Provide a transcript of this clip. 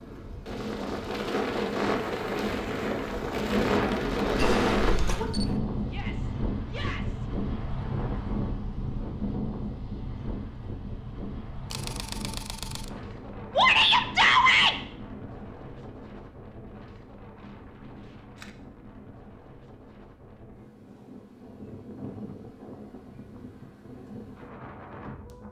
(no speech)